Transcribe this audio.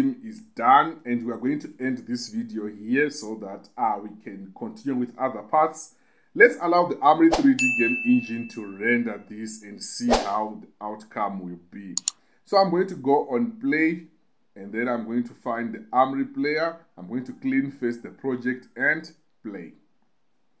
is done, and we are going to end this video here so that we can continue with other parts. Let's allow the Armory 3D game engine to render this and see how the outcome will be. So I'm going to go on play, and then I'm going to find the Armory player. I'm going to clean first the project and play.